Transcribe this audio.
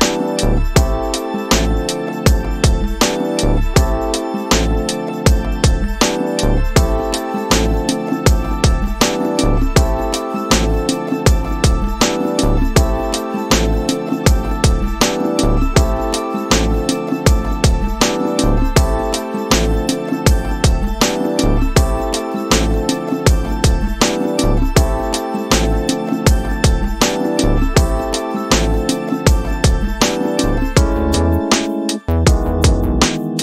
(no speech)